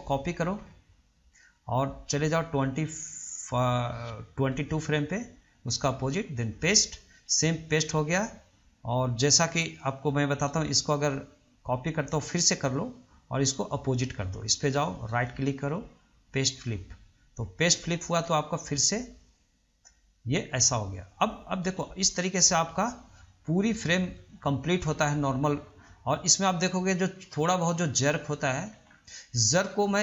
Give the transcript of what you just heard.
Copy करो और चले जाओ 22 फ्रेम पे, उसका opposite, then paste, same paste हो गया। और जैसा कि आपको मैं बताता हूँ, इसको अगर कॉपी करता हूँ फिर से कर लो और इसको अपोजिट कर दो। इस पे जाओ, राइट क्लिक करो, पेस्ट फ्लिप, तो पेस्ट फ्लिप हुआ तो आपका फिर से ये ऐसा हो गया। अब देखो इस तरीके से आपका पूरी फ्रेम कंप्लीट होता है नॉर्मल। और इसमें आप देखोगे जो थोड़ा बहुत जो जर्क होता है, जर्क को मैं